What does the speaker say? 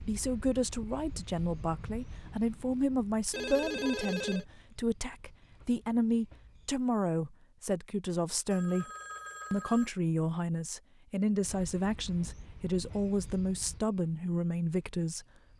Be so good as to ride to General Barclay and inform him of my stern intention to attack the enemy tomorrow, said Kutuzov sternly. On the contrary, Your Highness, in indecisive actions, it is always the most stubborn who remain victors,